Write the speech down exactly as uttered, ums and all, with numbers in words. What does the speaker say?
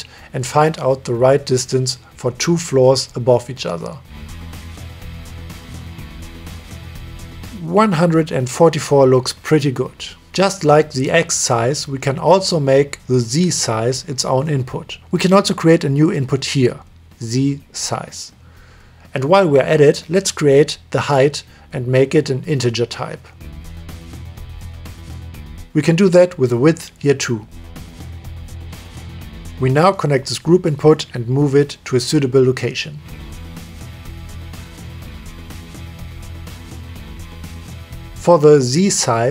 and find out the right distance for two floors above each other. one hundred forty-four looks pretty good. Just like the X size, we can also make the Z size its own input. We can also create a new input here, Z size. And while we're at it, let's create the height and make it an integer type. We can do that with the width here too. We now connect this group input and move it to a suitable location. For the Z size,